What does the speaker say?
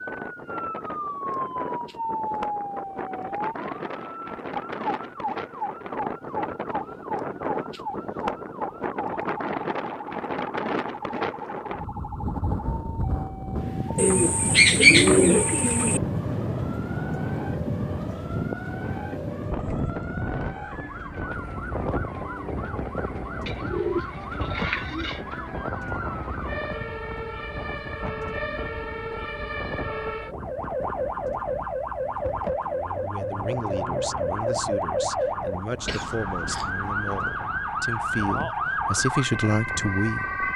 Ringleaders among the suitors, and much the foremost among them all, Tim feel as if he should like to weep.